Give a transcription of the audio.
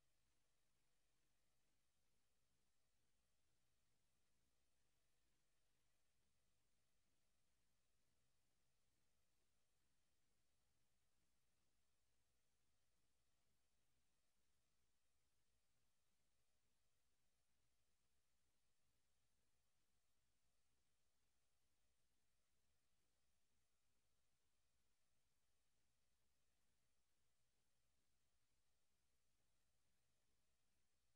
(no speech)